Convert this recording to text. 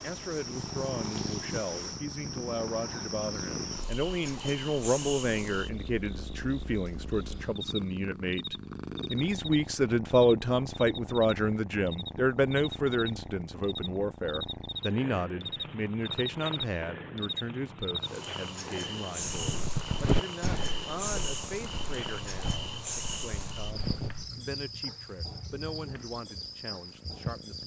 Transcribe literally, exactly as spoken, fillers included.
Astro had withdrawn into a shell, refusing to allow Roger to bother him, and only an occasional rumble of anger indicated his true feelings towards the troublesome unit mate. In these weeks that had followed Tom's fight with Roger in the gym, there had been no further incidents of open warfare. Then he nodded, made a notation on a pad, and returned to his post at the head of the gaping line forward. But you're not on a space freighter now, exclaimed Tom. Been a cheap trick, but no one had wanted to challenge the sharpness